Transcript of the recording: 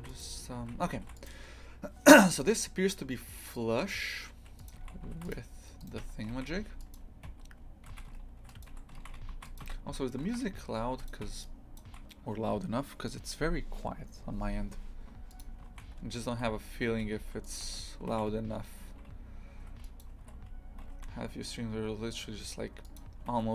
Just okay. So this appears to be flush with the thingamajig. Also, is the music loud? Or loud enough? Because it's very quiet on my end. I just don't have a feeling if it's loud enough. I have a few streams that are literally just like almost